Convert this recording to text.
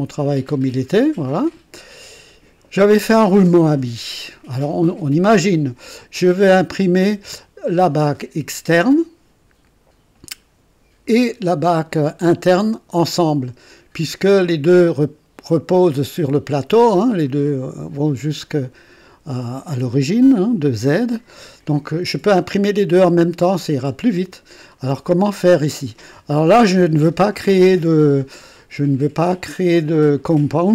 mon travail comme il était, voilà. J'avais fait un roulement à billes. Alors on imagine, je vais imprimer la bague externe et la bague interne ensemble, puisque les deux reposent sur le plateau, hein, les deux vont jusqu'à l'origine, hein, de Z. Donc je peux imprimer les deux en même temps, ça ira plus vite. Alors comment faire ici? Alors là, je ne veux pas créer de compound,